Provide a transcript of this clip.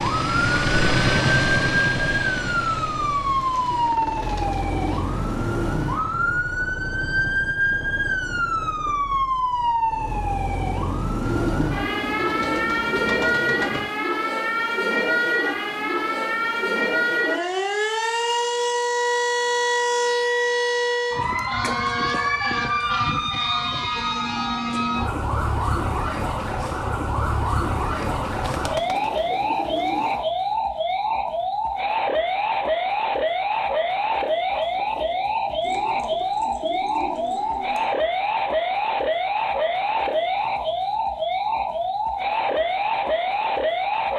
(no speech)